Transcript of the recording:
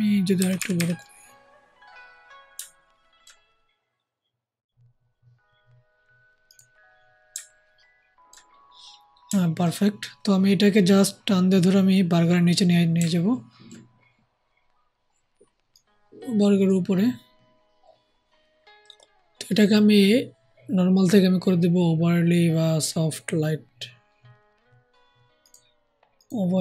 আমি যদি আরেকটু বড় করি পারফেক্ট। তো আমি এটাকে জাস্ট টান দিয়ে ধরে আমি বার্গারের নিচে নিয়ে যাব, বার্গারের উপরে। তো এটাকে আমি নর্মাল থেকে আমি করে দেব ওভারলি বা সফট লাইট।